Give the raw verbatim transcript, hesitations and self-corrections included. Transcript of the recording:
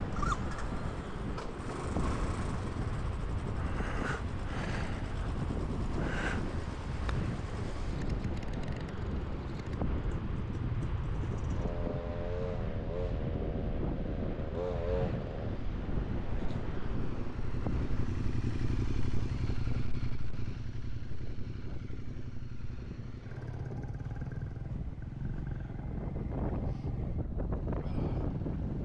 (no speech)